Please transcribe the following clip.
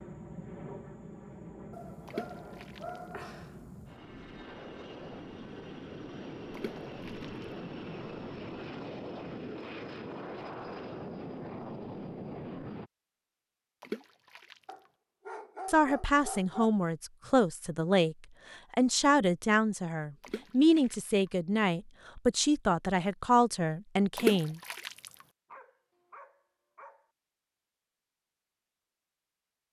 Saw her passing homewards close to the lake, and shouted down to her, meaning to say good night, but she thought that I had called her and came.